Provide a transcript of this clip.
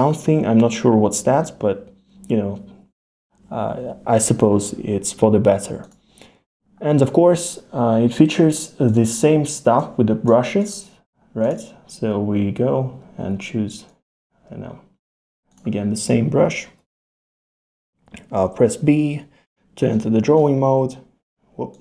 something. I'm not sure what's that, but you know, I suppose it's for the better. And of course, it features the same stuff with the brushes, right? So we go and choose, I know, again, the same brush. I'll press B to enter the drawing mode. Whoops.